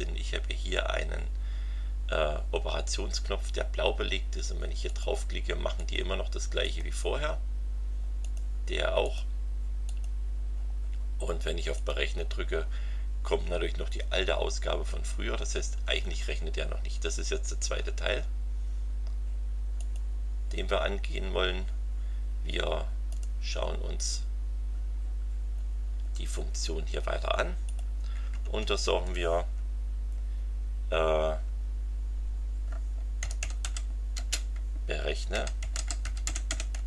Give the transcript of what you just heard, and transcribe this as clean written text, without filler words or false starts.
sind. Ich habe hier einen Operationsknopf, der blau belegt ist, und wenn ich hier draufklicke, machen die immer noch das gleiche wie vorher. Der auch. Und wenn ich auf Berechnen drücke, kommt natürlich noch die alte Ausgabe von früher. Das heißt, eigentlich rechnet er noch nicht. Das ist jetzt der zweite Teil, den wir angehen wollen. Wir schauen uns die Funktion hier weiter an. Untersuchen wir berechne